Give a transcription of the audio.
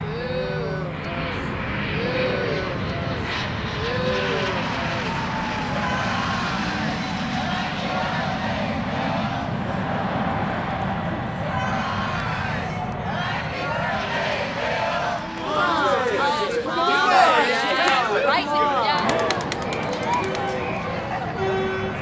Boo. Boo. Boo.